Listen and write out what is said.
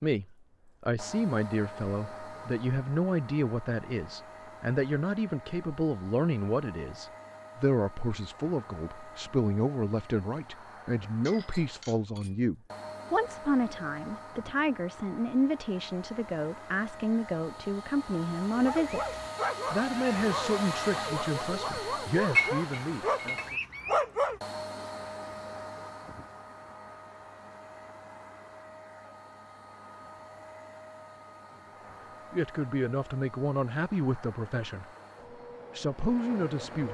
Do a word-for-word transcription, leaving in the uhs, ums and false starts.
Me. I see, my dear fellow, that you have no idea what that is, and that you're not even capable of learning what it is. There are purses full of gold, spilling over left and right, and no piece falls on you. Once upon a time, the tiger sent an invitation to the goat, asking the goat to accompany him on a visit. That man has certain tricks which impress me. Yes, even me. It could be enough to make one unhappy with the profession. Supposing a dispute